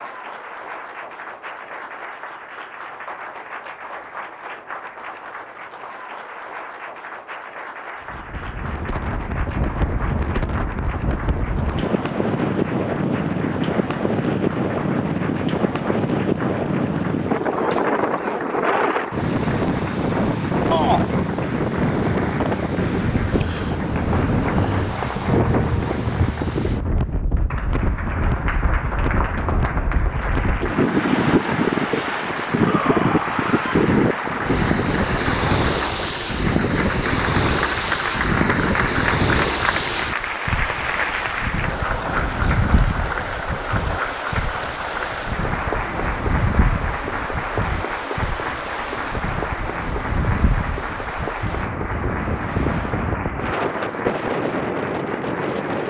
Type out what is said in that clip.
(no speech)